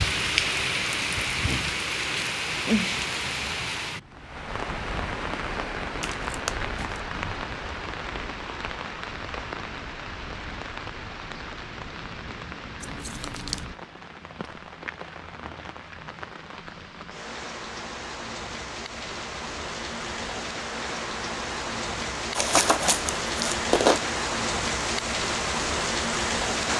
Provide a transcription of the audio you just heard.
(no speech)